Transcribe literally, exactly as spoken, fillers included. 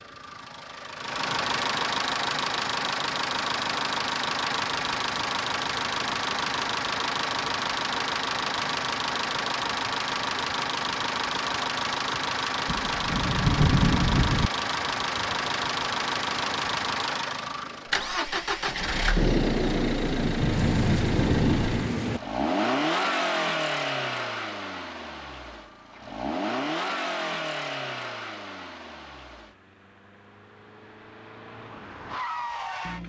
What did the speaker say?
(no speech)